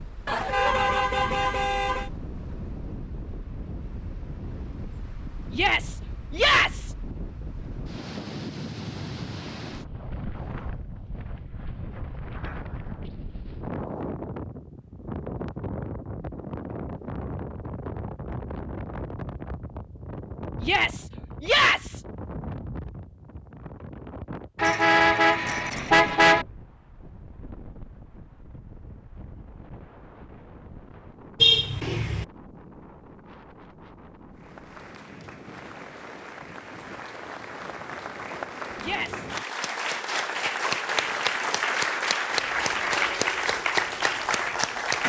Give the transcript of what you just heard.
Yes! Yes! Yes! Yes! Yes!